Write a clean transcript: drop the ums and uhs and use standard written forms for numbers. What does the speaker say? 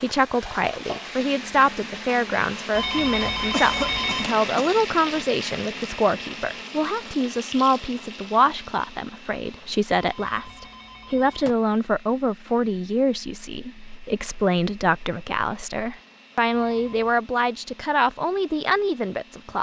He chuckled quietly, for he had stopped at the fairgrounds for a few minutes himself and held a little conversation with the scorekeeper. "We'll have to use a small piece of the washcloth, I'm afraid," she said at last. "He left it alone for over 40 years, you see," explained Dr. McAllister. Finally, they were obliged to cut off only the uneven bits of cloth